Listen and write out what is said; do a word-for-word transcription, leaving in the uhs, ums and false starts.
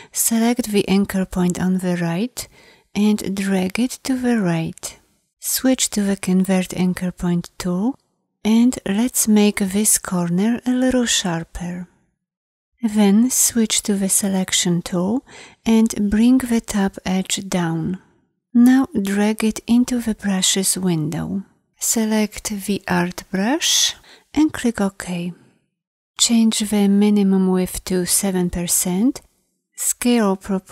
Select the anchor point on the right and drag it to the right. Switch to the Convert Anchor Point tool and let's make this corner a little sharper. Then switch to the Selection tool and bring the top edge down. Now drag it into the brushes window. Select the Art brush and click OK. Change the minimum width to seven percent, scale proportion